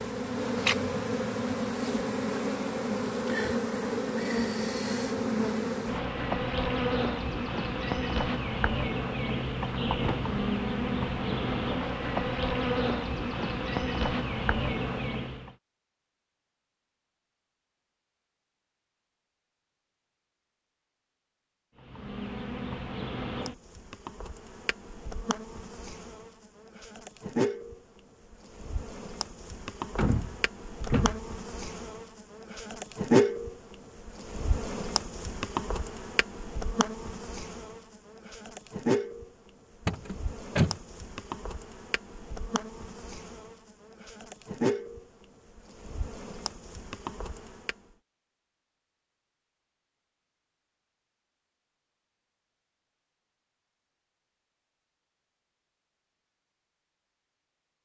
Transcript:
(no speech)